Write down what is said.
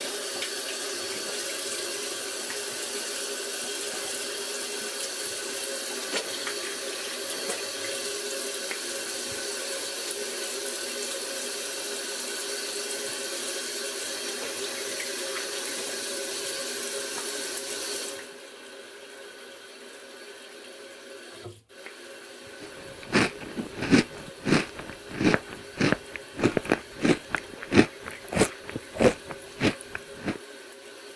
(no speech)